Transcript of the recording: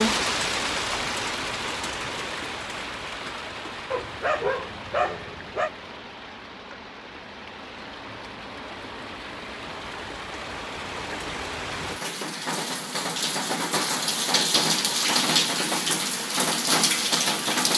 (no speech)